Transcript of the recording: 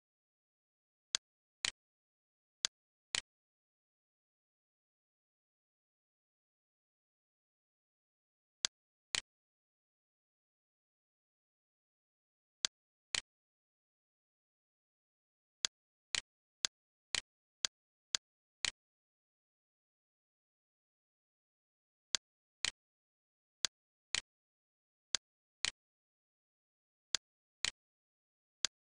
(no speech)